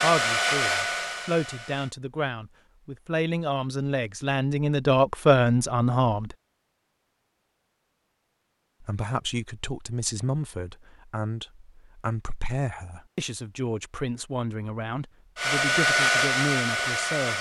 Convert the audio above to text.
hardly falling, floated down to the ground, with flailing arms and legs, landing in the dark ferns unharmed. And perhaps you could talk to Mrs. Mumford and prepare her. Suspicious of George Prince wandering around, it would be difficult to get near enough to assail her.